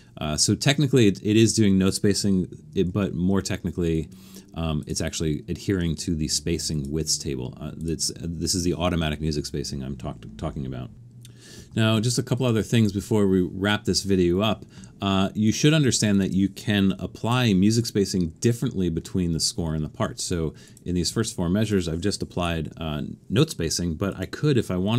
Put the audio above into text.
So technically it is doing node spacing, but more technically it's actually adhering to the spacing widths table. This is the automatic music spacing I'm talking about. Now, just a couple other things before we wrap this video up. You should understand that you can apply music spacing differently between the score and the parts. So in these first 4 measures, I've just applied note spacing, but I could, if I wanted